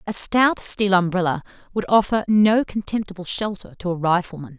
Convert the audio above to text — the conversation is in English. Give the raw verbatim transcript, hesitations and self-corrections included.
A stout steel umbrella would offer no contemptible shelter to a rifleman.